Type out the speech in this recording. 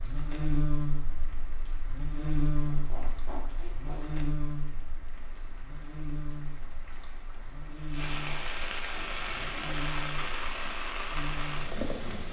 (no speech)